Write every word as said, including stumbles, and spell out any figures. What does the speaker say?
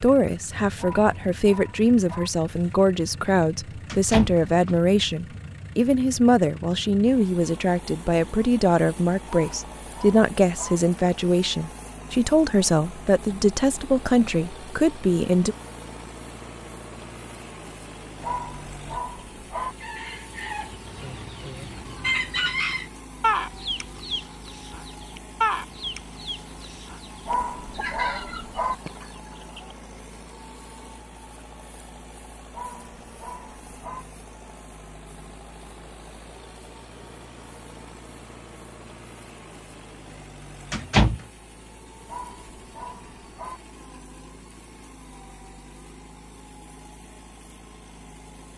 Doris half forgot her favorite dreams of herself in gorgeous crowds, the center of admiration. Even his mother, while she knew he was attracted by a pretty daughter of Mark Brace, did not guess his infatuation. She told herself that the detestable country could be in